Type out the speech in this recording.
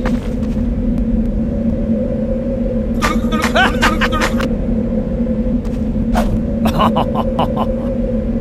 (no speech)